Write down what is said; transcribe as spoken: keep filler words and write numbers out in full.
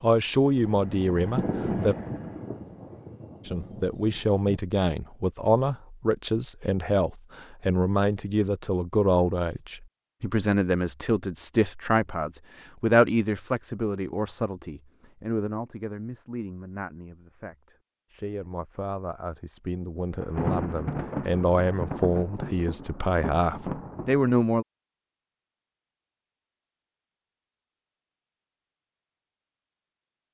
I assure you, my dear Emma, that, that we shall meet again, with honour, riches, and health, and remain together till a good old age. He presented them as tilted, stiff tripods, without either flexibility or subtlety, and with an altogether misleading monotony of effect. She and my father are to spend the winter in London, and I am informed he is to pay half. They were no more